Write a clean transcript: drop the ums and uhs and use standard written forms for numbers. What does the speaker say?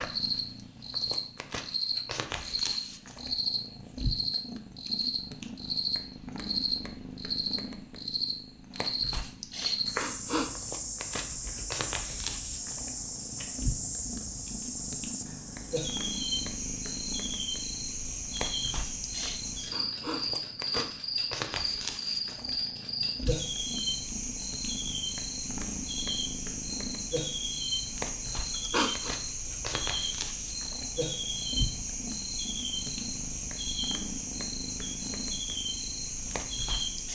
(no speech)